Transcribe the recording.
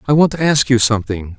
I want to ask you something.